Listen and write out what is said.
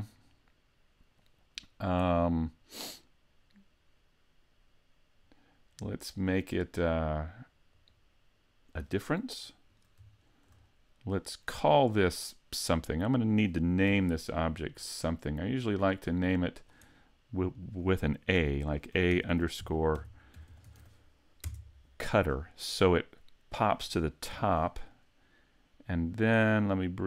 let's make it a difference. Let's call this something. I'm going to need to name this object something. I usually like to name it with an A, like A_cutter, so it pops to the top. And then let me